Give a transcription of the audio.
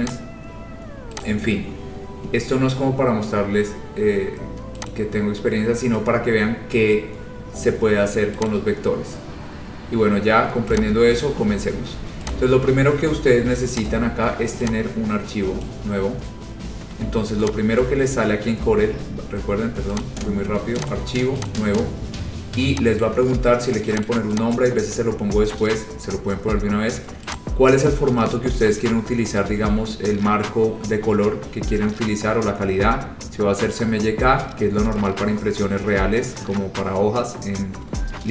En fin, esto no es como para mostrarles que tengo experiencia, sino para que vean qué se puede hacer con los vectores. Y bueno, ya comprendiendo eso, comencemos. Entonces lo primero que ustedes necesitan acá es tener un archivo nuevo. Entonces lo primero que les sale aquí en Corel, recuerden, perdón, fui muy rápido, archivo nuevo, y les va a preguntar si le quieren poner un nombre. A veces se lo pongo después, se lo pueden poner de una vez. ¿Cuál es el formato que ustedes quieren utilizar? Digamos, el marco de color que quieren utilizar o la calidad. Si va a ser CMYK, que es lo normal para impresiones reales, como para hojas en